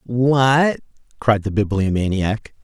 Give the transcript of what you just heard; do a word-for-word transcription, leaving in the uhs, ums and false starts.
"What?" cried the bibliomaniac.